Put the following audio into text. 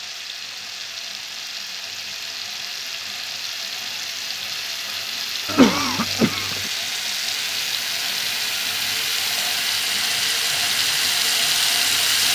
(no speech)